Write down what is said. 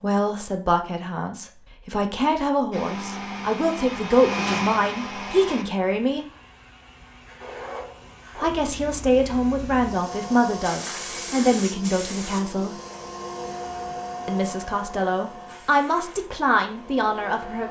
"Well," said Blockhead Hans, "if I can't have a horse, I will take the goat which is mine. He can carry me." "I guess he'll stay at home with Randolph if mother does, and then we can go to the castle." And Mrs. Costello, "I must decline the honour of her